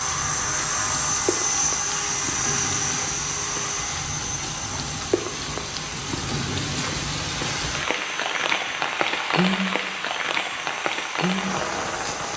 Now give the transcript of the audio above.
(no speech)